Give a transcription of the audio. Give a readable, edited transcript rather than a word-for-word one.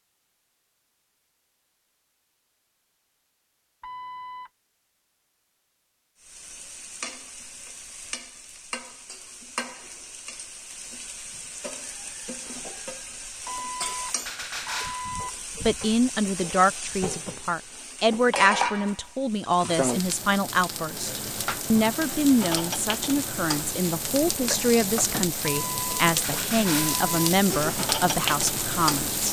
But in under the dark trees of the park, Edward Ashburnham told me all this in his final outburst. Never been known such an occurrence in the whole history of this country as the hanging of a member of the House of Commons.